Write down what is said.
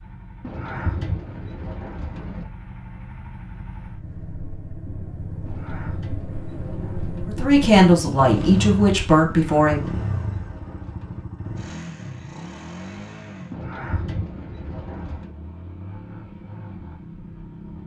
3 candles of light, each of which burnt before a